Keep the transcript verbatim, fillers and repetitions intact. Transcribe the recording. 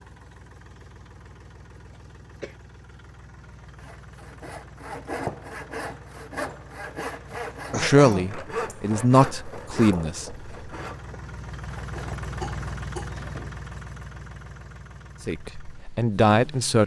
Surely, it is not cleanness. Sick, and died in search